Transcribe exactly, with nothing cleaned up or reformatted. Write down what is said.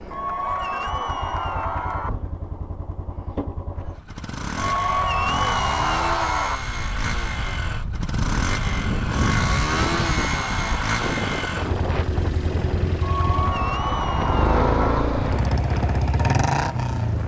(no speech)